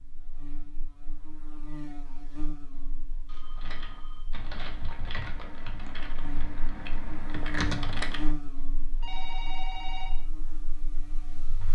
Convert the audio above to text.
(no speech)